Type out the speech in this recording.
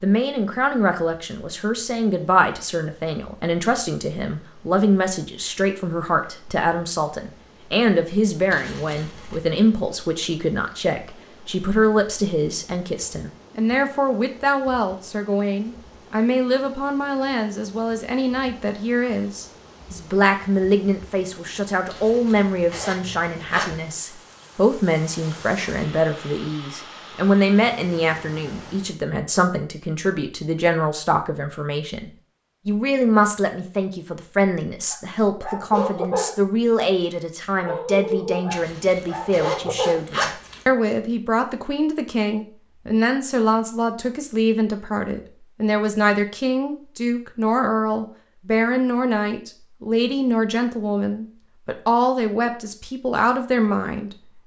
The main and crowning recollection was her saying goodbye to Sir Nathaniel, and entrusting to him loving messages straight from her heart to Adam Salton, and of his bearing when, with an impulse which she could not check, she put her lips to his and kissed him. "And therefore wit thou well, Sir Gawain, I may live upon my lands as well as any knight that here is." His black, malignant face will shut out all memory of sunshine and happiness. Both men seemed fresher and better for the ease, and when they met in the afternoon, each of them had something to contribute to the general stock of information. "You really must let me thank you for the friendliness, the help, the confidence, the real aid at a time of deadly danger and deadly fear which you showed me." Therewith he brought the Queen to the King, and then Sir Launcelot took his leave and departed, and there was neither king, duke, nor earl, baron nor knight, lady nor gentlewoman, but all they wept as people out of their mind,